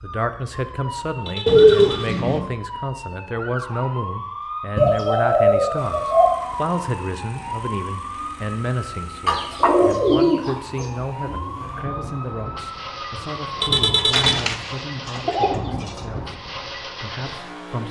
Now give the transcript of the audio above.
The darkness had come suddenly, and to make all things consonant, there was no moon, and there were not any stars. Clouds had risen of an even and menacing sort, and one could see no heaven. A crevice in the rocks, a sort of pool coming out of hidden arches themselves, perhaps from